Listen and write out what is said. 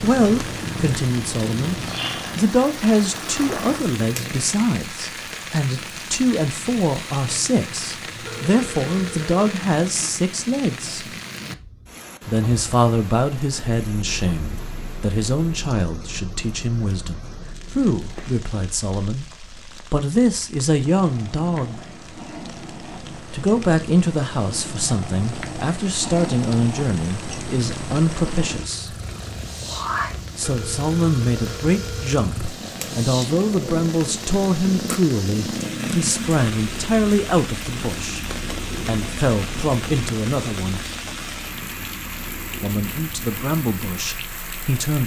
"Well," continued Solomon, "the dog has 2 other legs besides, and 2 and 4 are 6. Therefore the dog has 6 legs." Then his father bowed his head in shame, that his own child should teach him wisdom. "True," replied Solomon, "but this is a young dog." To go back into the house for something after starting on a journey is unpropitious. So Solomon made a great jump, and although the brambles tore him cruelly, he sprang entirely out of the bush, and fell plump into another one. When into the bramble bush, he turned